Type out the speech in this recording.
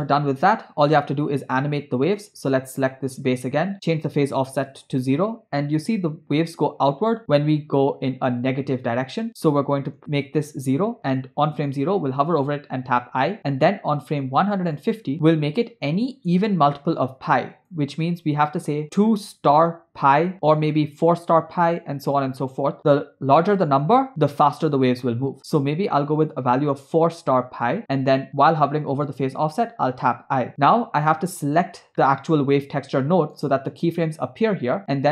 Done with that, all you have to do is animate the waves. So let's select this base again, change the phase offset to 0, and you see the waves go outward when we go in a negative direction. So we're going to make this 0, and on frame 0 we'll hover over it and tap I, and then on frame 150 we'll make it any even multiple of pi, which means we have to say 2 star pi or maybe 4 star pi and so on and so forth. The larger the number, the faster the waves will move. So maybe I'll go with a value of 4 star pi, and then while hovering over the phase offset, I'll tap I. Now I have to select the actual wave texture node so that the keyframes appear here, and then